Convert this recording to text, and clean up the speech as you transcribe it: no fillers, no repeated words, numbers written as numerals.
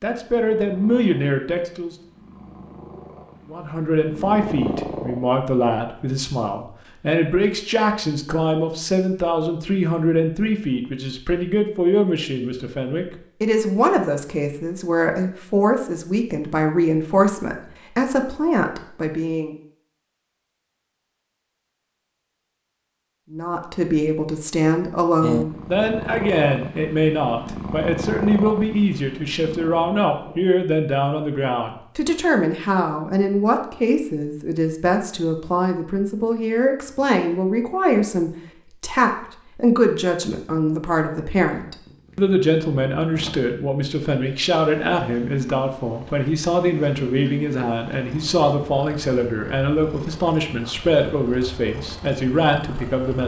That's better than millionaire Dexter's 105 feet, remarked the lad, with a smile. "And it breaks Jackson's climb of 7,303 feet, which is pretty good for your machine, Mr. Fenwick." It is one of those cases where a force is weakened by reinforcement, as a plant by being not to be able to stand alone. Then again, it may not, but it certainly will be easier to shift it around up here than down on the ground. To determine how and in what cases it is best to apply the principle here explained will require some tact and good judgment on the part of the parent. Whether the gentleman understood what Mr. Fenwick shouted at him is doubtful, but he saw the inventor waving his hand, and he saw the falling cylinder, and a look of astonishment spread over his face as he ran to pick up the